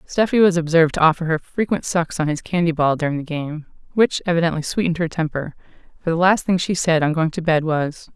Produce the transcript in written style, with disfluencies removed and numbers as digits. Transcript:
Steffi was observed to offer her frequent sucks on his candy ball during the game, which evidently sweetened her temper, for the last thing she said on going to bed was,